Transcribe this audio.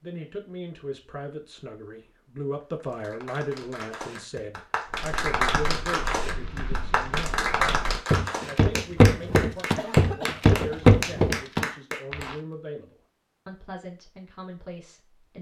Then he took me into his private snuggery, blew up the fire, lighted a lamp, and said, "I shall be really grateful if you would see me. I think we can make it quite comfortable upstairs in the gallery, which is the only room available." Unpleasant and commonplace.